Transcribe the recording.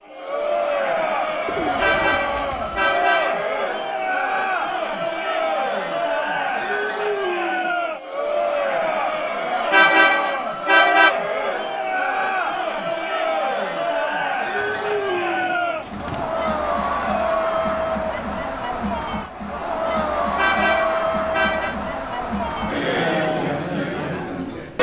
(no speech)